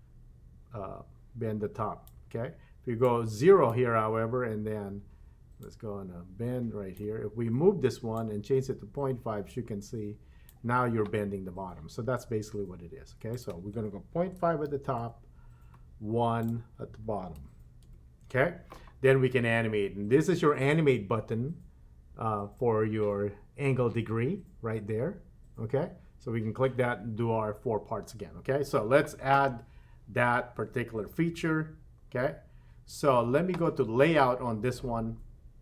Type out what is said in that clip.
bend the top. Okay, if we go 0 here, however, and then let's go on a bend right here. If we move this one and change it to 0.5, as you can see, now you're bending the bottom. So that's basically what it is. Okay, so we're going to go 0.5 at the top, 1 at the bottom. Okay, then we can animate. And this is your animate button for your angle degree right there. Okay, so we can click that and do our 4 parts again. Okay, so let's add that particular feature. Okay, so let me go to layout on this one.